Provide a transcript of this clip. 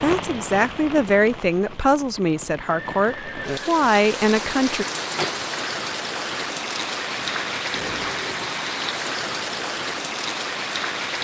That's exactly the very thing that puzzles me, said Harcourt. Why in a country...